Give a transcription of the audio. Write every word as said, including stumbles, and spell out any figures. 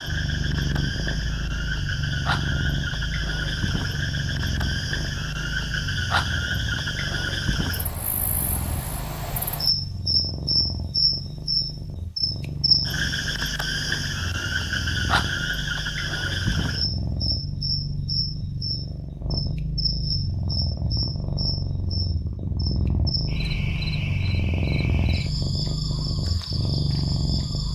(no speech)